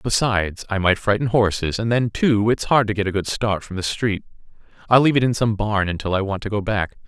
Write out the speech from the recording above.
Besides, I might frighten horses, and then, too, it's hard to get a good start from the street. I'll leave it in some barn until I want to go back.